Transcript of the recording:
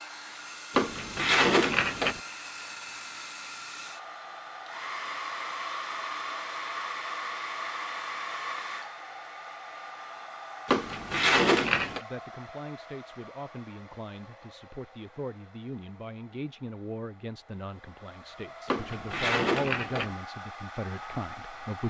That the complying states would often be inclined to support the authority of the Union by engaging in a war against the non-complying states, which had befallen all of the governments of the Confederate kind, of which